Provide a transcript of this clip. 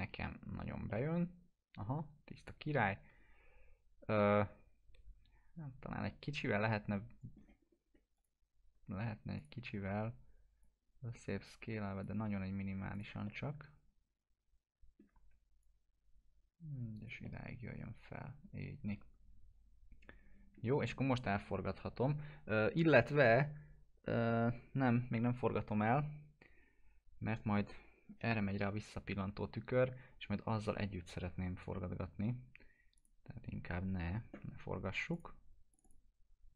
Nekem nagyon bejön. Aha, tiszta király. Talán egy kicsivel lehetne egy kicsivel szép scale-elve, de nagyon egy minimálisan csak. És idáig jöjjön fel. Így. Jó, és akkor most elforgathatom. Illetve nem, még nem forgatom el, mert majd erre megy rá a visszapillantó tükör, és majd azzal együtt szeretném forgatgatni. Tehát inkább ne forgassuk.